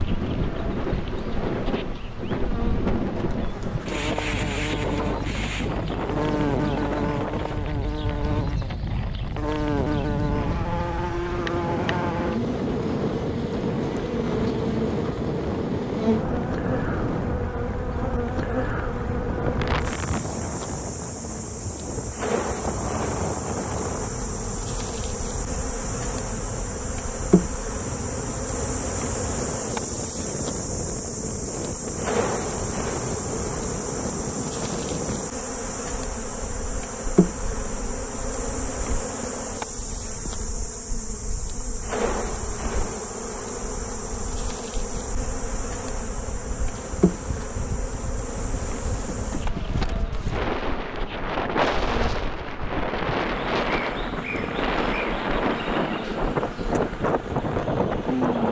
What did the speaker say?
(no speech)